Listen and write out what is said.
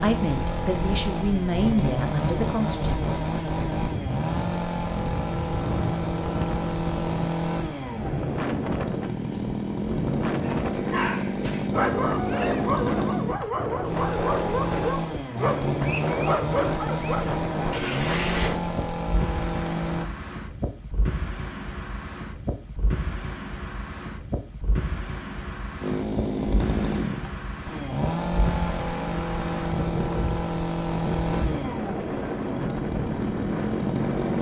I meant that we should remain there under the costume.